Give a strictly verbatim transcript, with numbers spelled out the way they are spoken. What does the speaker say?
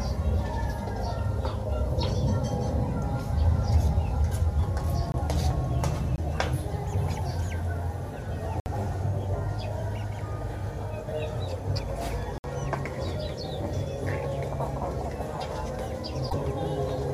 (no speech)